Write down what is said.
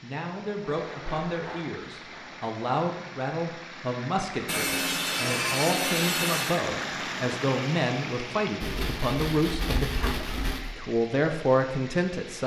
Now there broke upon their ears a loud rattle of musketry, and it all came from above, as though men were fighting upon the roofs of the palace. 'Twill therefore content itself